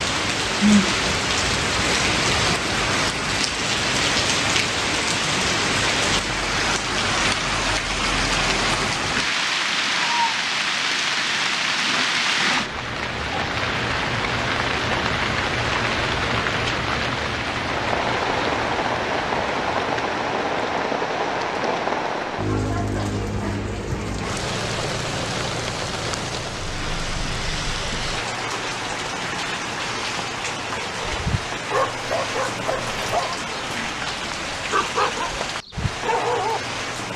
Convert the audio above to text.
(no speech)